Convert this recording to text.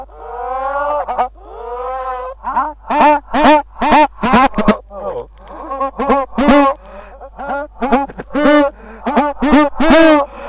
(no speech)